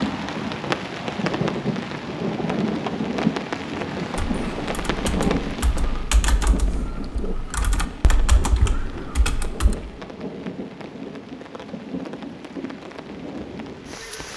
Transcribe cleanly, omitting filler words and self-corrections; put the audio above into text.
(no speech)